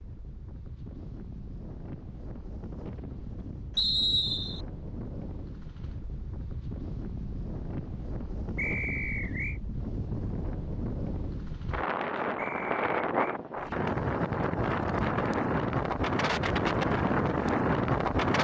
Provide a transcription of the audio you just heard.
(no speech)